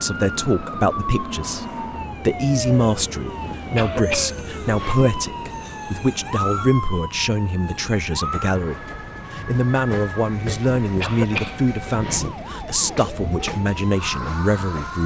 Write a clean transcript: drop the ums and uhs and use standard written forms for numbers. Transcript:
of their talk about the pictures, the easy mastery, now brisk, now poetic, with which Dalrymple had shown him the treasures of the gallery, in the manner of one whose learning was merely the food of fancy, the stuff on which imagination and reverie grew